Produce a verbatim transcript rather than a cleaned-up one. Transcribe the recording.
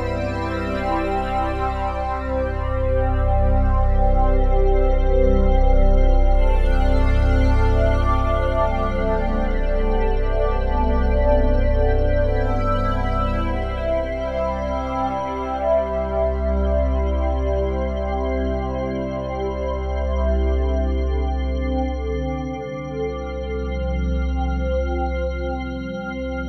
(no speech)